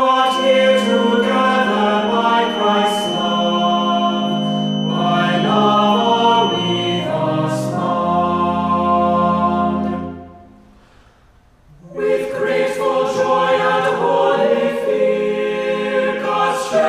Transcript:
(no speech)